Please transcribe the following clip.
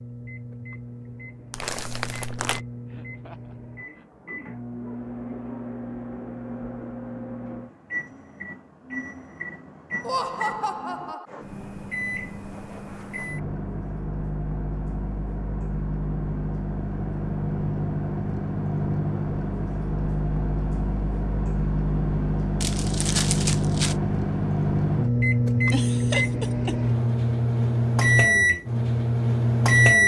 (no speech)